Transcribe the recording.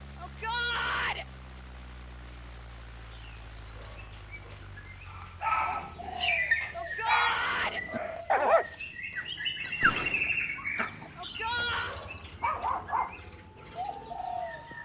Oh, God! Oh, God! Oh, God!